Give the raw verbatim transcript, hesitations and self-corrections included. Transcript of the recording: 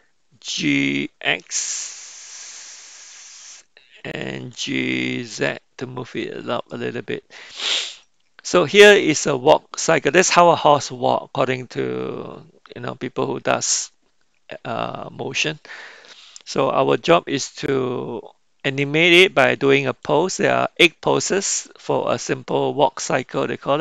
G X and G Z to move it up a little bit. So here is a walk cycle. That's how a horse walks, according to you know people who does uh, motion. So our job is to animate it by doing a pose. There are eight poses for a simple walk cycle, they call it.